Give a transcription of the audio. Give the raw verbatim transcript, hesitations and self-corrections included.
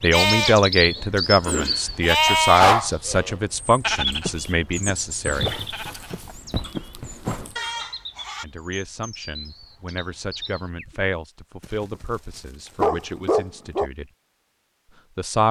They only delegate to their governments the exercise of such of its functions as may be necessary, and a reassumption whenever such government fails to fulfill the purposes for which it was instituted. The